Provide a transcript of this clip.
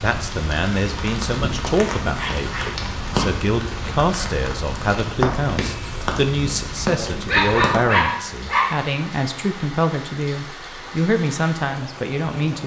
That's the man there's been so much talk about lately, Sir Gilbert Carstairs of Hathercleugh House, the new successor to the old baronetcy. Adding, as truth compelled her to do, "You hurt me sometimes, but you don't mean to."